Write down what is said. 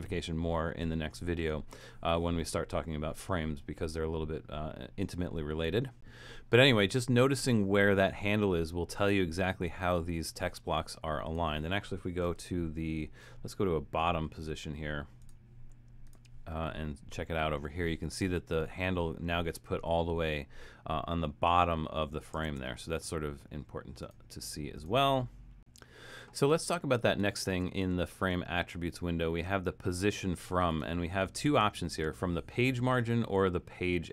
more in the next video when we start talking about frames, because they're a little bit intimately related. But anyway, just noticing where that handle is will tell you exactly how these text blocks are aligned. And actually, if we go to let's go to a bottom position here and check it out over here, you can see that the handle now gets put all the way on the bottom of the frame there. So that's sort of important to see as well. So let's talk about that next thing in the frame attributes window. We have the position from, and we have two options here, from the page margin or the page